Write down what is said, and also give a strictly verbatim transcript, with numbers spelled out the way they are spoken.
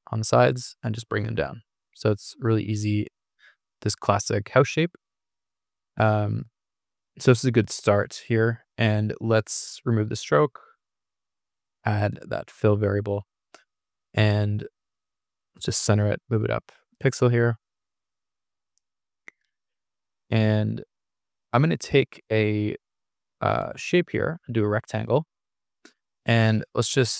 on the sides and just bring them down. So it's really easy, this classic house shape. Um, so this is a good start here. And let's remove the stroke, add that fill variable, and just center it, move it up a pixel here. And I'm going to take a uh, shape here and do a rectangle. And let's just